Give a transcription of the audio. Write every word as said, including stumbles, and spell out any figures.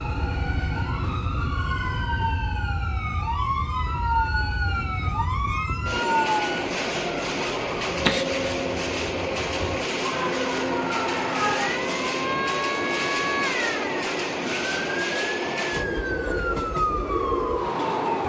(no speech)